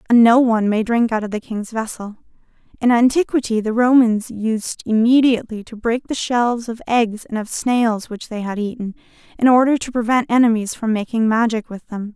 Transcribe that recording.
No one may drink out of the king's vessel. In antiquity, the Romans used immediately to break the shells of eggs and of snails which they had eaten, in order to prevent enemies from making magic with them.